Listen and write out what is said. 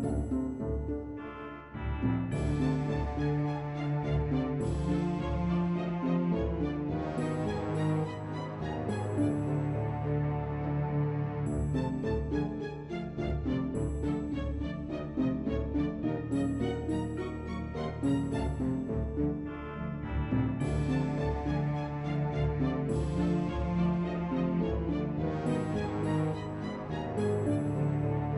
(no speech)